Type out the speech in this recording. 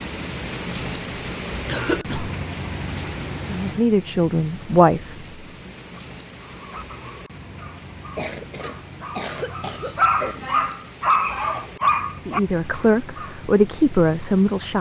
Neither children, wife. Either a clerk or the keeper of some little shop.